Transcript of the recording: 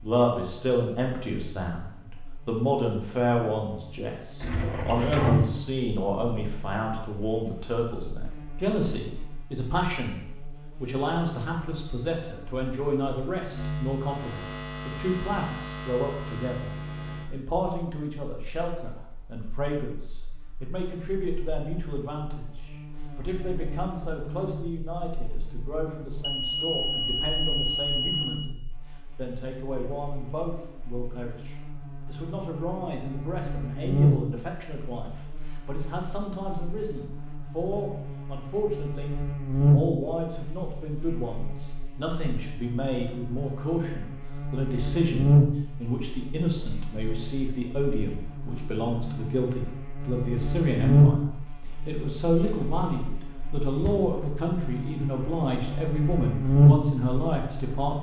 Love is still an emptier sound, the modern fair one's jest, unearthly seen or only found to warm the turtle's neck. Jealousy is a passion which allows the hapless possessor to enjoy neither rest nor confidence, but two plants grow up together, imparting to each other shelter and fragrance. It may contribute to their mutual advantage, but if they become so closely united as to grow from the same stalk and depend on the same nutriment, then take away one and both will perish. This would not arise in the breast of an amiable and affectionate wife, but it has sometimes arisen, for, unfortunately, all wives have not been good ones. Nothing should be made with more caution than a decision in which the innocent may receive the odium which belongs to the guilty. Of the Assyrian Empire, it was so little valued that a law of the country even obliged every woman once in her life to depart